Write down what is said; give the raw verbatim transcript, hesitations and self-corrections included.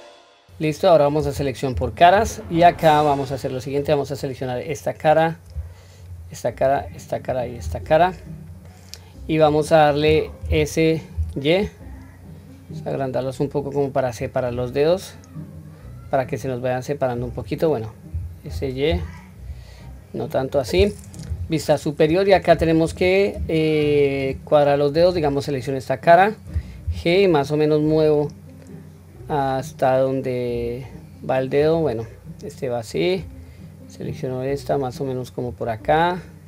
Listo, ahora vamos a selección por caras y acá vamos a hacer lo siguiente, vamos a seleccionar esta cara, esta cara, esta cara y esta cara y vamos a darle ese Y, vamos a agrandarlos un poco como para separar los dedos, para que se nos vayan separando un poquito. Bueno, ese Y, no tanto así. Vista superior y acá tenemos que eh, cuadrar los dedos, digamos selecciono esta cara, G y más o menos muevo hasta donde va el dedo. Bueno, este va así, selecciono esta más o menos como por acá,